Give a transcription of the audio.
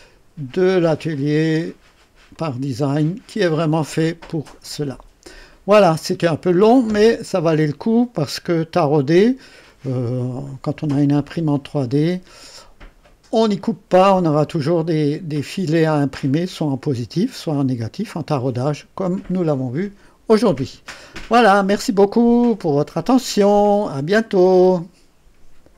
de l'atelier par design qui est vraiment fait pour cela. Voilà, c'était un peu long, mais ça valait le coup parce que tarauder, quand on a une imprimante 3D, on n'y coupe pas, on aura toujours des filets à imprimer, soit en positif, soit en négatif, en taraudage, comme nous l'avons vu aujourd'hui. Voilà, merci beaucoup pour votre attention, à bientôt.